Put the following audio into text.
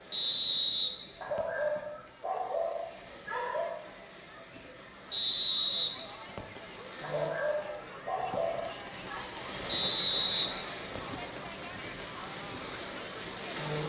(no speech)